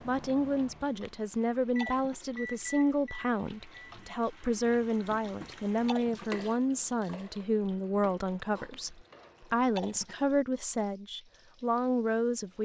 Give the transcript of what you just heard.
But England's budget has never been ballasted with a single pound to help preserve inviolate the memory of her one son to whom the world uncovers. Islands covered with sedge, long rows of